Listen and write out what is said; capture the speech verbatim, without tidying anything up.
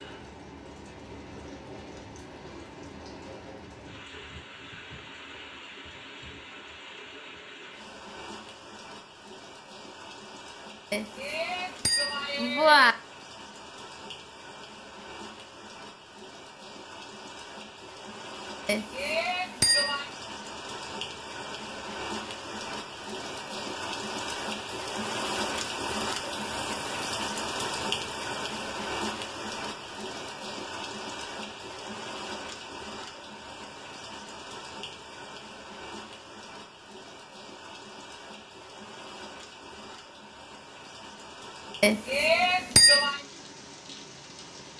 Buah. Eh.